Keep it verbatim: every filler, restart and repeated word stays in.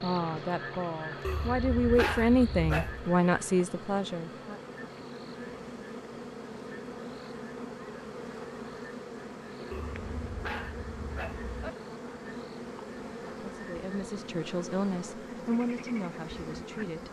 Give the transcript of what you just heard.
Ah, that ball. Why did we wait for anything? Why not seize the pleasure? Possibly of Missus Churchill's illness, and wanted to know how she was treated.